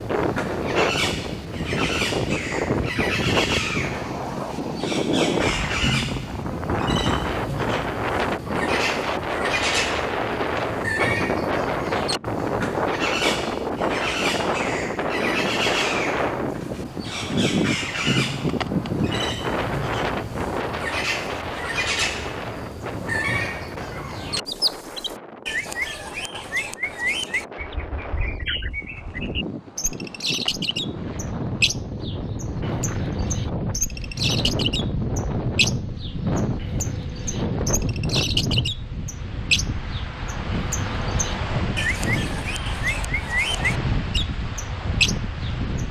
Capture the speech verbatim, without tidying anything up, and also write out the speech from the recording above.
(no speech)